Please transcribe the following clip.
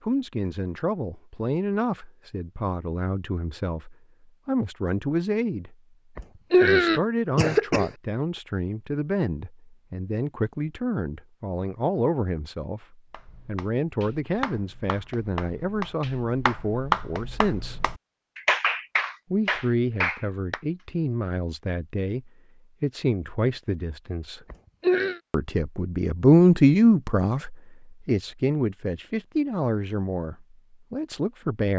"Coonskin's in trouble, plain enough," said Pod aloud to himself. "I must run to his aid." So he started on a trot downstream to the bend, and then quickly turned, falling all over himself, and ran toward the cabins faster than I ever saw him run before or since. We 3 had covered 18 miles that day. It seemed twice the distance. "Your tip would be a boon to you, Prof. Its skin would fetch $50 or more. Let's look for bear."